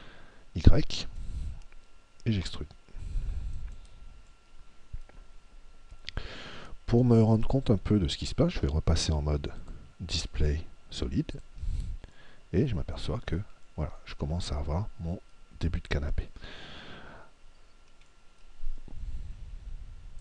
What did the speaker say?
Y, et j'extrude. Pour me rendre compte un peu de ce qui se passe, je vais repasser en mode display solide, et je m'aperçois que voilà, je commence à avoir mon début de canapé.